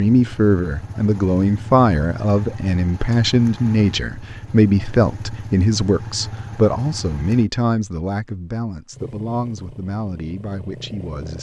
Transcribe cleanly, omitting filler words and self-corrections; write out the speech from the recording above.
dreamy fervor and the glowing fire of an impassioned nature may be felt in his works, but also many times the lack of balance that belongs with the malady by which he was